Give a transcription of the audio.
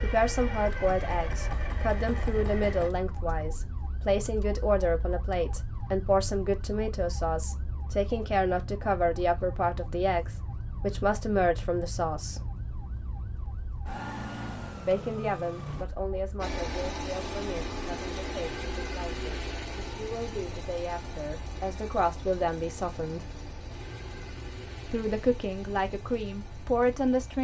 Prepare some hard-boiled eggs. Cut them through the middle lengthwise. Place in good order upon a plate, and pour some good tomato sauce, taking care not to cover the upper part of the eggs, which must emerge from the sauce. Bake in the oven, but only as much as will feel permit cutting the cake into slices, which you will do the day after, as the crust will then be softened. Through the cooking like a cream, pour it on the